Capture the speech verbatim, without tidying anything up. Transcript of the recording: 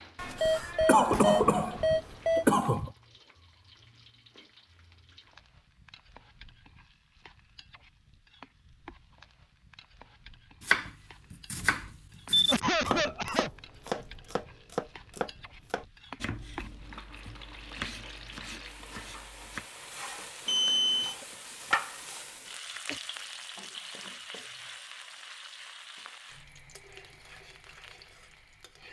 (no speech)